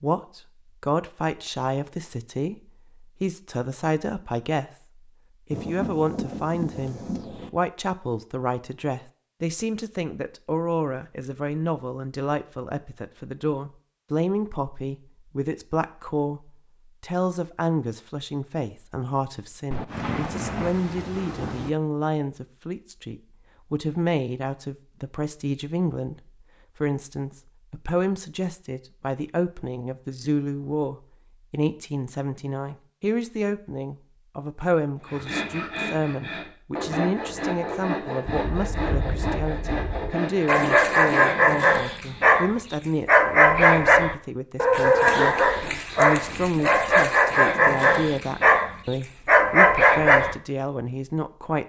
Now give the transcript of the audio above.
What? God fight shy of the city? He's t'other side up, I guess. If you ever want to find him, Whitechapel's the right address. They seem to think that Aurora is a very novel and delightful epithet for the dawn. Flaming poppy, with its black core, tells of anger's flushing face and heart of sin. What a splendid leader the young lions of Fleet Street would have made out of The Prestige of England, for instance, a poem suggested by the opening of the Zulu War in 1879. Here is the opening of a poem called A Street Sermon, which is an interesting example of what muscular Christianity can do in the sphere of law-making. We must admit that we have no sympathy with this point of view, and we strongly protest against the idea that we prefer Mr. DL when he is not quite